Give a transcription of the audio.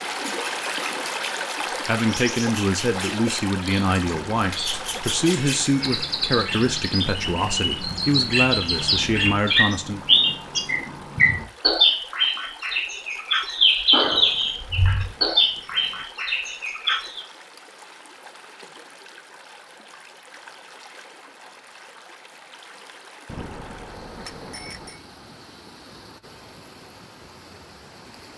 Having taken into his head that Lucy would be an ideal wife, pursued his suit with characteristic impetuosity. He was glad of this as she admired Coniston.